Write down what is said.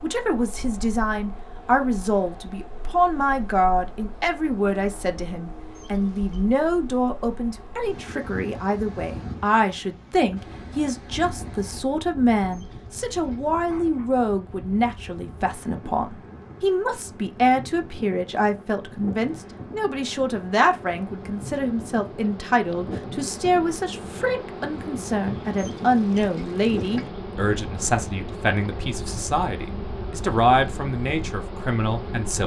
Whichever was his design, I resolved to be upon my guard in every word I said to him, and leave no door open to any trickery either way. I should think he is just the sort of man such a wily rogue would naturally fasten upon. He must be heir to a peerage, I felt convinced. Nobody short of that rank would consider himself entitled to stare with such frank unconcern at an unknown lady. The urgent necessity of defending the peace of society is derived from the nature of criminal and civil